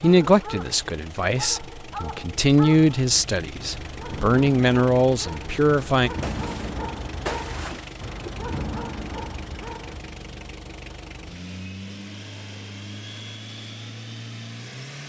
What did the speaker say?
He neglected this good advice and continued his studies, burning minerals and purifying.